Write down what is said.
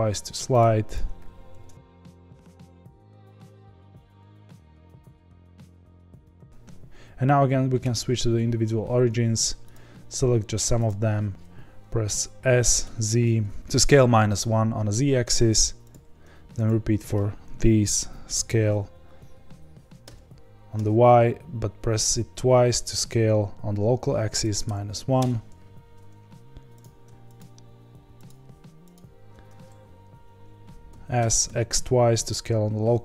to slide. And now again we can switch to the individual origins, select just some of them, press S, Z to scale -1 on the Z axis, then repeat for these, scale on the Y, but press it twice to scale on the local axis -1. S, X twice to scale on the local